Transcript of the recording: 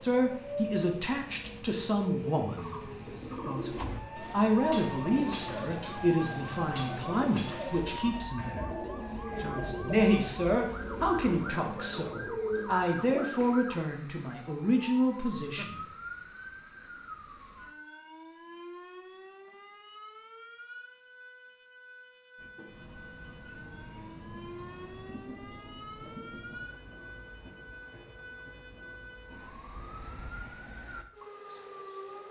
Sir, he is attached to some woman. Boswell. I rather believe, sir, it is the fine climate which keeps him there. Johnson. Nay, sir, how can you talk so? I therefore return to my original position.